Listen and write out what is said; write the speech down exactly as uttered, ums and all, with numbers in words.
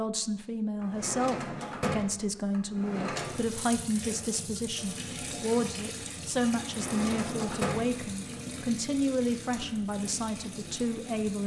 Dodson female herself against his going to war could have heightened his disposition towards it so much as the mere thought of Wakem, continually freshened by the sight of the two able